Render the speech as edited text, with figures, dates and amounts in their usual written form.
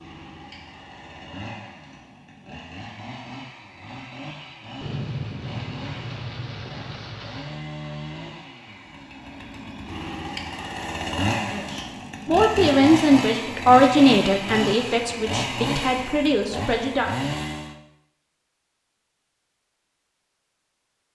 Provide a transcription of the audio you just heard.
Both the events in which it originated and the effects which it had produced prejudice